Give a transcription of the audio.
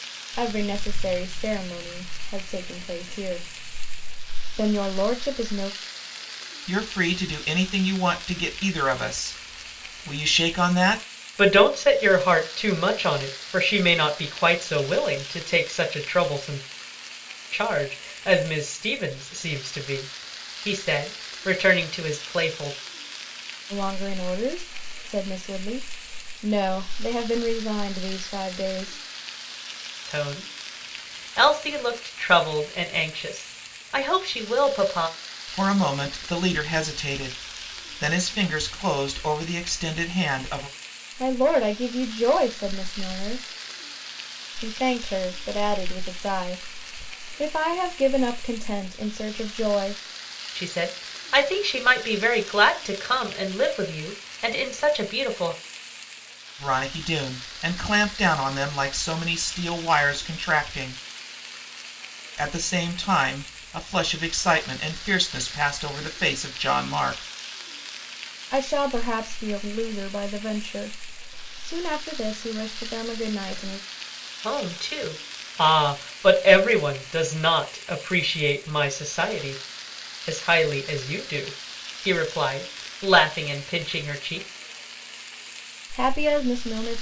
Every necessary ceremony has taken place here. Then your lordship is no... You're free to do anything you want to get either of us. Will you shake on that? But don't set your heart too much on it, for she may not be quite so willing to take such a troublesome charge as Miss Stevens seems to be, he said, returning to his playful... No longer in orders? Said Miss Woodley. No, they have been resigned these 5 days. Tone. Elsie looked troubled and anxious. I hope she will, Papa. For a moment the leader hesitated. Then his fingers closed over the extended hand of... My lord, I give you joy, said Miss Milner. He thanked her, but added with a sigh, If I have given up content in search of joy, she said, I think she might be very glad to come and live with you, and in such a beautiful... Veronique Doone, and clamped down on them like so many steel wires contracting. At the same time, a flush of excitement and fierceness passed over the face of John Mark. I shall perhaps be a loser by the venture. Soon after this he wished them a good night and home too. Ah, but everyone does not appreciate my society as highly as you do, he replied, laughing and pinching her cheek. Happy as Miss Milner